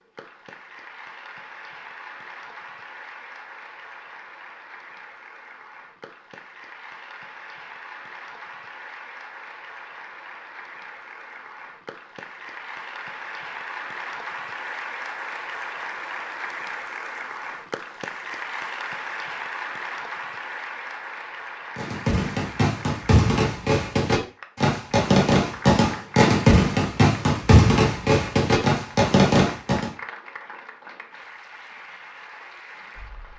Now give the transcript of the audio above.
(no speech)